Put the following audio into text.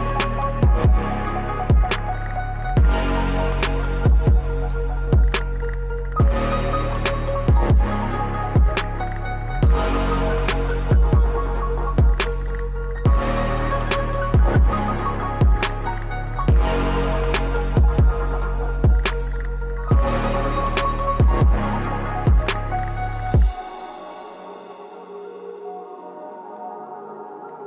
(no speech)